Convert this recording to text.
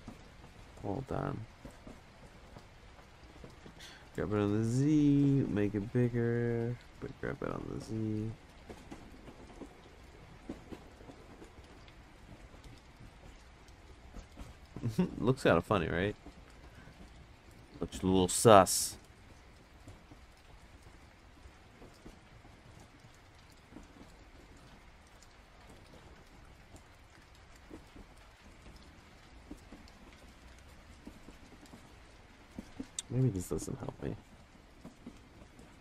All done. Grab it on the Z, make it bigger, but grab it on the Z. Looks kind of funny, right? Looks a little sus. Maybe this doesn't help me.